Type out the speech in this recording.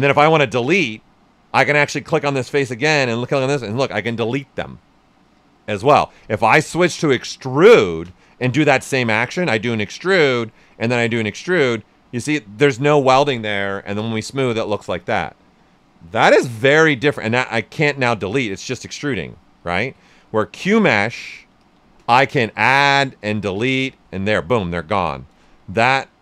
Then if I want to delete, I can actually click on this face again and look on this, and look, I can delete them as well. If I switch to extrude and do that same action, I do an extrude, and then I do an extrude, you see, there's no welding there, and then when we smooth, it looks like that. That is very different, and that I can't now delete. It's just extruding, right? Where QMesh, I can add and delete, and there, boom, they're gone. That